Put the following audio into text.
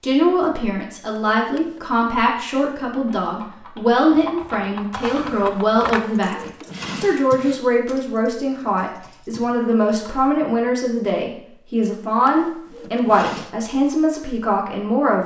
General appearance: a lively, compact, short-coupled dog, well knit in frame, with tail curled well over the back. Sir George's Raper's Roasting Hot is one of the most prominent winners of the day. He is a fawn and white, as handsome as a peacock, and moreover,